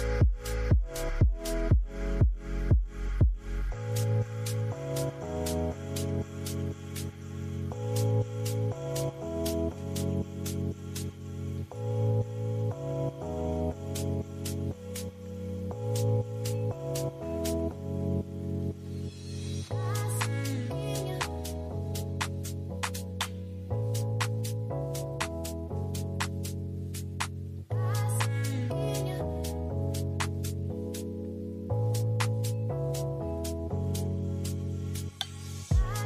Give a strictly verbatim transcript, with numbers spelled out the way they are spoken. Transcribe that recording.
(no speech)